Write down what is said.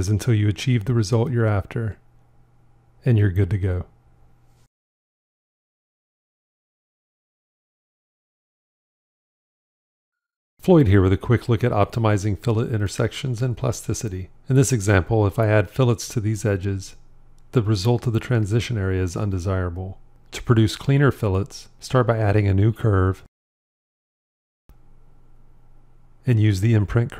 until you achieve the result you're after, and you're good to go. Floyd here with a quick look at optimizing fillet intersections and plasticity. In this example, if I add fillets to these edges, the result of the transition area is undesirable. To produce cleaner fillets, start by adding a new curve and use the imprint